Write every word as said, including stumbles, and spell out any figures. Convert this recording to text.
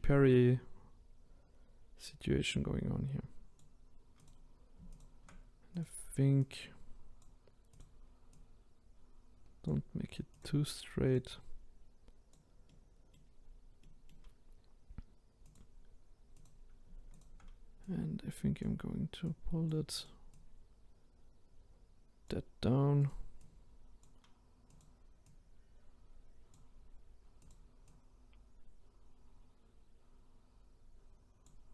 Perry situation going on here. And I think don't make it too straight. And I think I'm going to pull that that down.